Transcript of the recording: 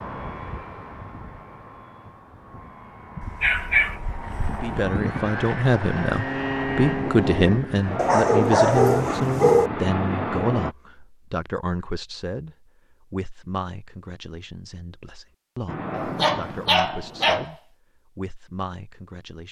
It'd be better if I don't have him now. Be good to him and let me visit him once in a while. Then go along, Dr. Arnquist said, with my congratulations and blessing. Long, Dr. Arnquist said, with my congratulations.